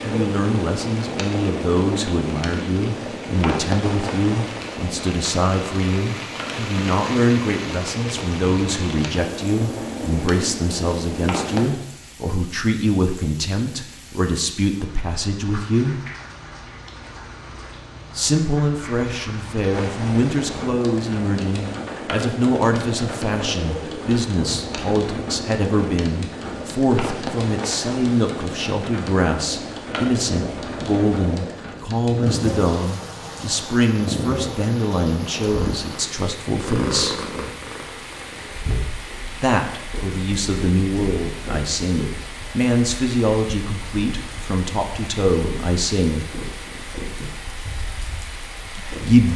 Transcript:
Have you learned lessons only of those who admired you and were tender with you and stood aside for you? Have you not learned great lessons from those who reject you and brace themselves against you, or who treat you with contempt or dispute the passage with you? Simple and fresh and fair, from winter's close emerging, as if no artifice of fashion, business, politics had ever been, forth from its sunny nook of sheltered grass, innocent, golden, calm as the dawn, the spring's first dandelion shows its trustful face. That, for the use of the new world, I sing. Man's physiology complete, from top to toe, I sing. Ye